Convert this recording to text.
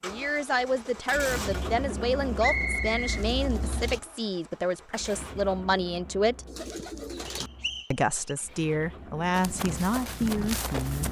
For years, I was the terror of the Venezuelan Gulf, the Spanish Main, and the Pacific Seas, but there was precious little money into it. Augustus, dear. Alas, he's not here.